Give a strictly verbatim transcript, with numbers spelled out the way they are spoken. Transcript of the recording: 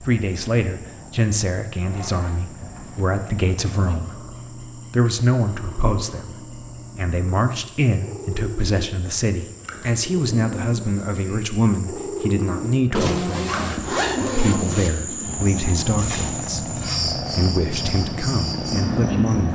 Three days later, Genseric and his army were at the gates of Rome. There was no one to oppose them, and they marched in and took possession of the city. As he was now the husband of a rich woman, he did not need to wait for anything. The people there believed his doctrines and wished him to come and live among them.